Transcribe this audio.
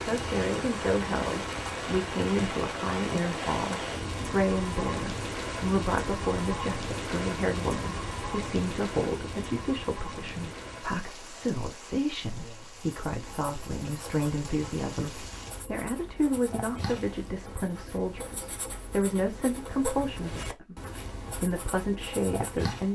So Fairy and Doho, we came into a high air hall, gray and bare, and were brought before a majestic gray-haired woman who seemed to hold a judicial position. Pax civilization, he cried softly in restrained enthusiasm. Their attitude was not the rigid discipline of soldiers. There was no sense of compulsion with them. In the pleasant shade of those